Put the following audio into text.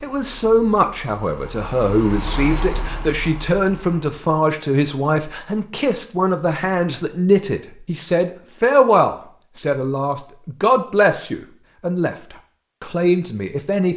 It was so much, however, to her who received it, that she turned from Defarge to his wife, and kissed one of the hands that knitted. He said "Farewell," said a last "God bless you," and left her. "Claim to me, if anything.